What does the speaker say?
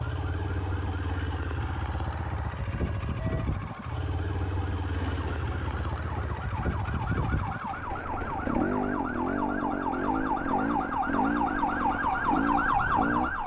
(no speech)